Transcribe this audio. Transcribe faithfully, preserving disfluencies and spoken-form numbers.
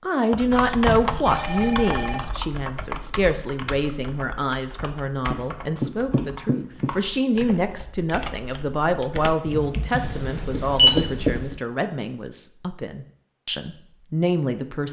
"I do not know what you mean," she answered, scarcely raising her eyes from her novel, and spoke the truth, for she knew next to nothing of the Bible, while the Old Testament was all the literature Mr. Redmain was "up in," namely, the person